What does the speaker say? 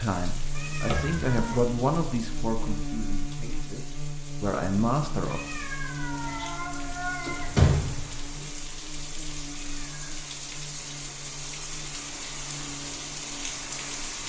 time. I think I have got one of these 4 confusing cases where I'm master of.